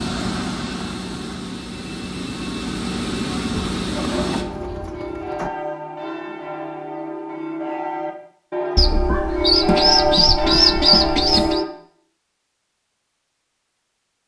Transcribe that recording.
(no speech)